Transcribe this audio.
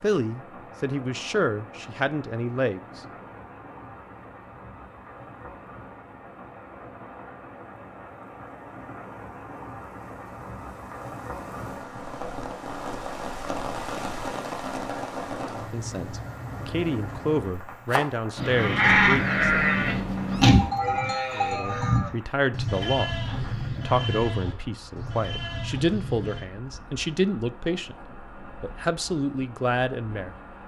Philly said he was sure she hadn't any legs. Consent. Katie and Clover ran downstairs and retired to the loft to talk it over in peace and quiet. She didn't fold her hands, and she didn't look patient, but absolutely glad and merry.